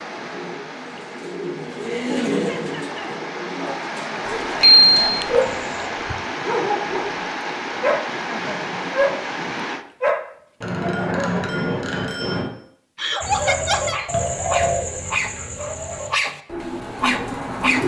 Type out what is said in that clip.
(no speech)